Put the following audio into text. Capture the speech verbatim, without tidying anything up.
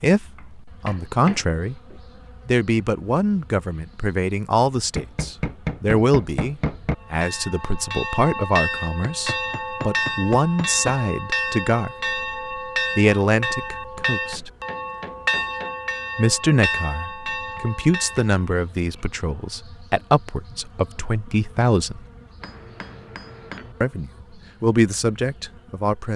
If, on the contrary, there be but one government pervading all the states, there will be, as to the principal part of our commerce, but one side to guard, the Atlantic coast. Mister Neckar computes the number of these patrols at upwards of twenty thousand. Revenue will be the subject of our present